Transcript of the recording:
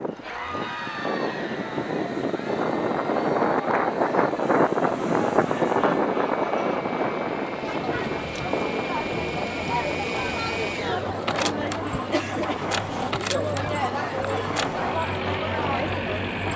(no speech)